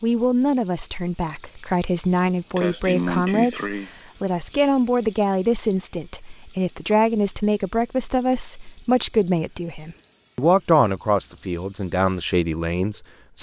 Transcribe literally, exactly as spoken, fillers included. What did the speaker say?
"We will none of us turn back," cried his nine and forty brave comrades. "Let us get on board the galley this instant, and if the dragon is to make a breakfast of us, much good may it do him." He walked on across the fields and down the shady lanes.